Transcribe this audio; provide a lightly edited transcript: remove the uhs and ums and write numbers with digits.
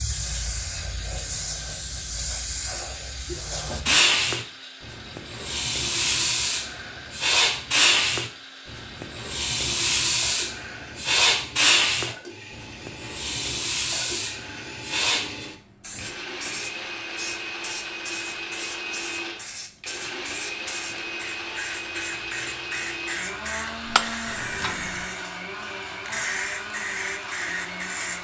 (no speech)